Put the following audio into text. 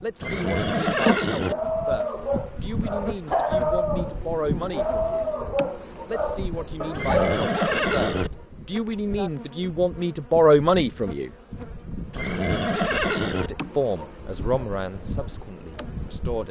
Let's see what you do. First, do you really mean that you want me to borrow money from you? Let's see what you mean by that. First, do you really mean that you want me to borrow money from you? Form, as Romran subsequently restored